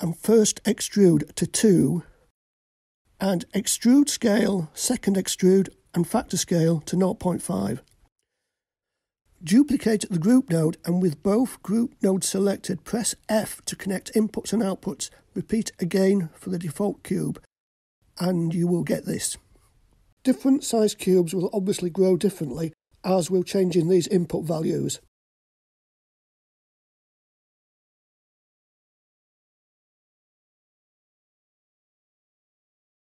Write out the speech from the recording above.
and first extrude to 2, and extrude scale, second extrude and factor scale to 0.5. Duplicate the group node, and with both group nodes selected, press F to connect inputs and outputs. Repeat again for the default cube, and you will get this. Different size cubes will obviously grow differently, as we're changing these input values.